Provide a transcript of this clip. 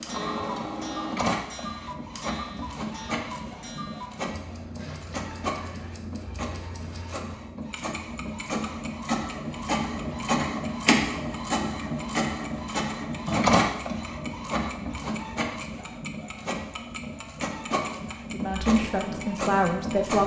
Mountain shrubs and flowers that block